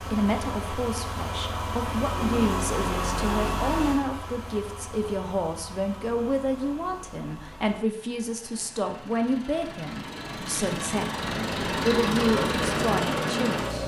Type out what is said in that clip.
In a matter of horseflesh, of what use is it to have all manner of good gifts if your horse won't go whither you want him, and refuses to stop when you bid him? So exactly, with a view of destroying the church.